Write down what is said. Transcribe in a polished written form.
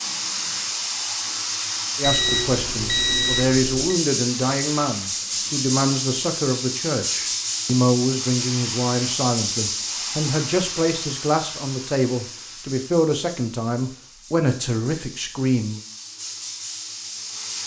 He asked the question, for there is a wounded and dying man who demands the succour of the church. Nemo was drinking his wine silently, and had just placed his glass on the table to be filled a second time, when a terrific scream